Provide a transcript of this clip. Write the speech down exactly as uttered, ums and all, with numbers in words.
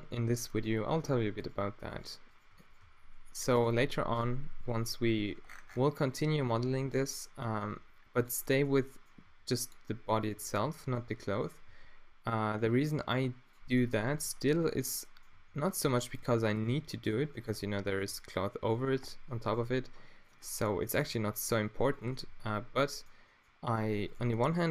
in this video I'll tell you a bit about that. So later on, once we will continue modeling this, um, but stay with just the body itself, not the clothes. Uh, the reason I do that still is not so much because I need to do it, because you know there is cloth over it, on top of it, so it's actually not so important, uh, but I, on the one hand,